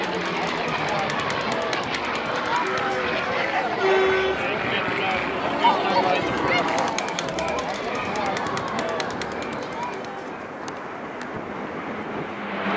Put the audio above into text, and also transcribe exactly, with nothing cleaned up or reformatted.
(no speech)